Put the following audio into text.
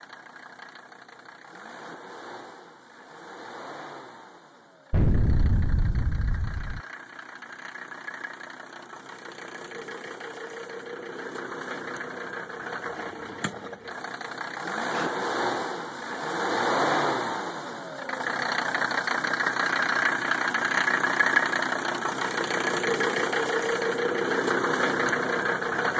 (no speech)